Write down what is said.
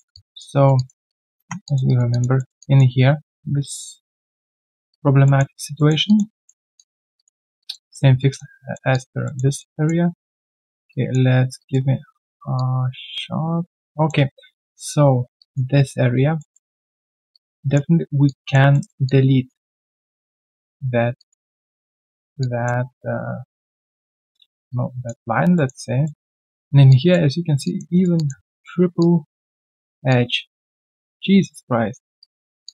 So as we remember in here, this problematic situation, same fix as per this area. Okay, let's give it a shot. Okay, so this area, definitely we can delete that line, let's say. And in here, as you can see, even triple edge. Jesus Christ.